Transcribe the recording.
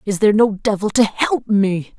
Is there no devil to help me?"